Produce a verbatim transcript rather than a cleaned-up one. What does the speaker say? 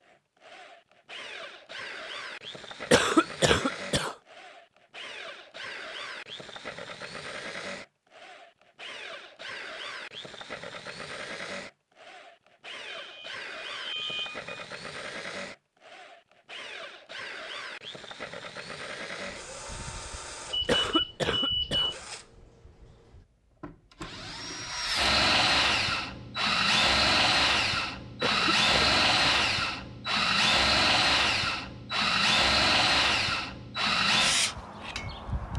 (no speech)